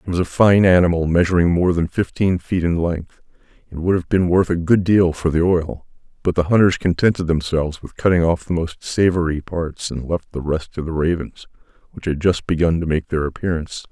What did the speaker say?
It was a fine animal measuring more than 15 feet in length. It would have been worth a good deal for the oil, but the hunters contented themselves with cutting off the most savory parts and left the rest to the ravens, which had just begun to make their appearance.